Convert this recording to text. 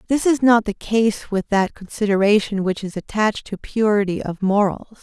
This is not the case with that consideration which is attached to purity of morals.